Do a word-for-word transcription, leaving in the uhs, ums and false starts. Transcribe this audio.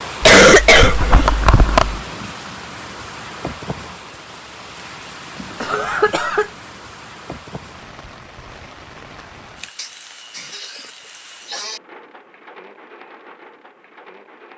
(no speech)